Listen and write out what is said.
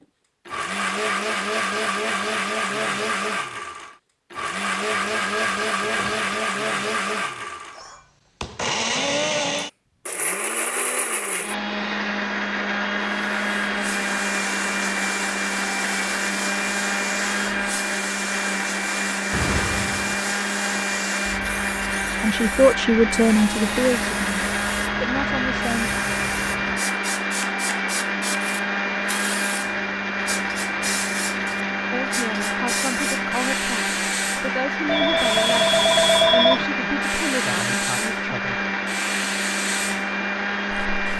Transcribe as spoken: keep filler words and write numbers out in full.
And she thought she would turn into the fields again, but not on the same path. Old Mary had something to call her child, but those who knew her better loved her, and knew she could be depended on in time of trouble.